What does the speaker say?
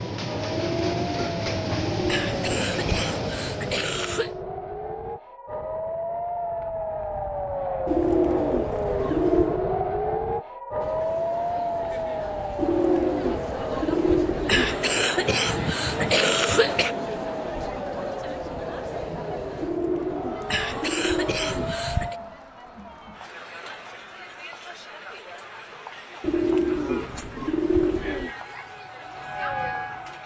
(no speech)